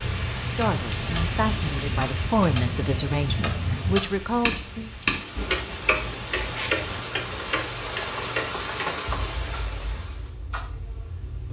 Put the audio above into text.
Startled and fascinated by the foreignness of this arrangement, which recalled...